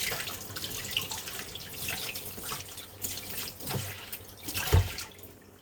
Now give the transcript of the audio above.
(no speech)